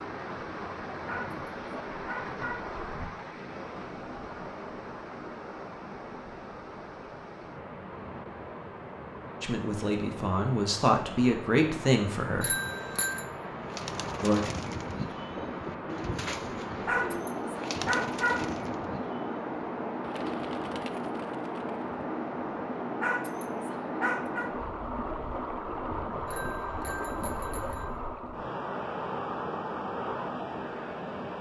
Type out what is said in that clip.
With Lady Fawn was thought to be a great thing for her.